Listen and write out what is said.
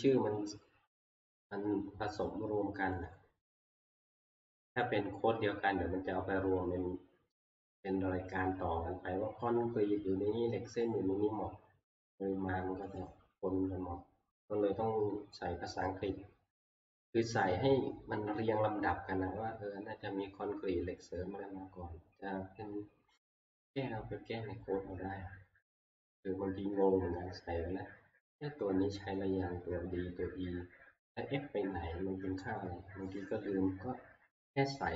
ชื่อมันผสมรวมกันถ้าเป็นโค้ดเดียวกันเดี๋ยวมันจะเอาไปรวมเป็นรายการต่อกันไปว่าคอนกรีตอยู่ในนี้เหล็กเส้นอยู่ในนี้หมดปริมาณมันก็จะปนกันหมดก็เลยต้องใส่ภาษาอังกฤษคือใส่ให้มันเรียงลำดับกันนะว่าน่าจะมีคอนกรีตเหล็กเสริมอะไรมาก่อนจะเป็นแก้ในโค้ดเอาได้คือบางทีงงเหมือนกันใส่ไปแล้วตัวนี้ใช้ระยะตัว D ตัว E แล้ว F ไปไหนมันเป็นค่าอะไรบางทีก็ลืมก็แค่ใส่